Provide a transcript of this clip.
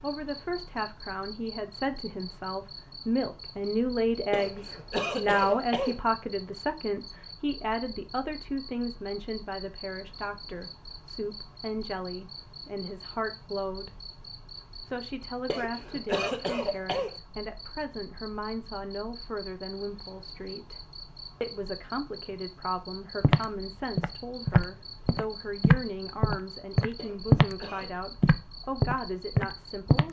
Over the first half-crown he had said to himself, "Milk and new-laid eggs." Now, as he pocketed the second, he added the other 2 things mentioned by the parish doctor, soup and jelly, and his heart glowed. So she telegraphed to Derek from Paris, and at present her mind saw no further than Wimpole Street. It was a complicated problem, her common sense told her, though her yearning arms and aching bosom cried out, "Oh God, is it not simple?